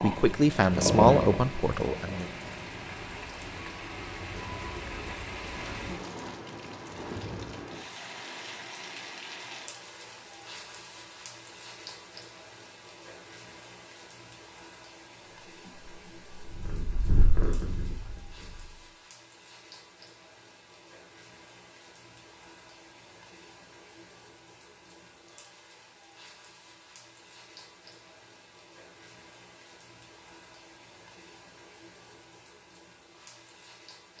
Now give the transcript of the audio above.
We quickly found a small open portal and moved.